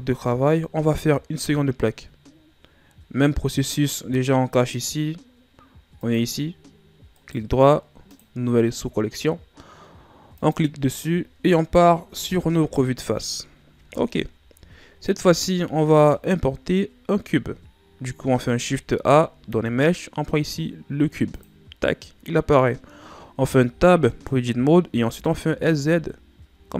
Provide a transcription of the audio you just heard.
de travail, on va faire une seconde plaque. Même processus, déjà on cache ici, on est ici, clic droit, nouvelle sous-collection, on clique dessus et on part sur nos revues de face. Ok, cette fois-ci on va importer un cube. Du coup on fait un Shift A dans les mèches, on prend ici le cube, tac, il apparaît. On fait un Tab pour Edit Mode et ensuite on fait un SZ.